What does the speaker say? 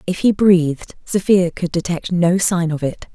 If he breathed, Sophia could detect no sign of it.